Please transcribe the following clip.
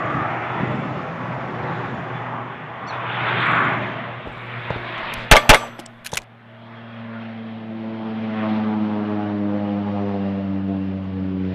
(no speech)